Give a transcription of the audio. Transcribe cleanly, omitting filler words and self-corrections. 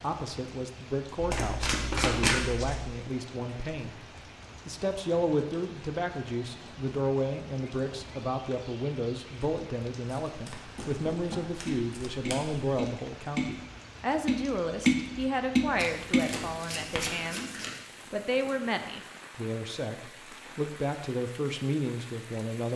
Opposite was the brick courthouse, every window lacking at least one pane. The steps yellow with dirt and tobacco juice, the doorway and the bricks about the upper windows bullet-dented and eloquent, with memories of the feud which had long embroiled the whole county. As a duelist, he had acquired who had fallen at his hands, but they were many. The intersect looked back to their first meetings with one another